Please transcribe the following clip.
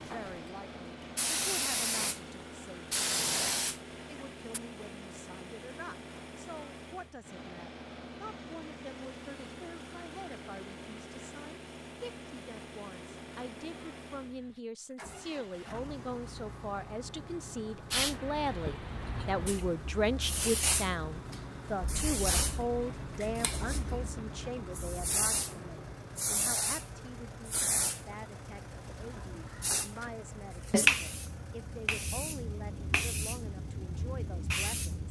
Very likely. It would have amounted to the same thing. It would kill me whether you signed it or not. So, what does it matter? Not one of them would hurt a hair of my head if I refused to sign 50 death warrants. I differed from him here sincerely, only going so far as to concede, and gladly, that we were drenched with sound. Thought too what a cold, damp, unwholesome chamber they had lodged me in, and how apt he would be to have a bad attack of ague and miasmatic fever, if they would only let him live long enough to enjoy those blessings.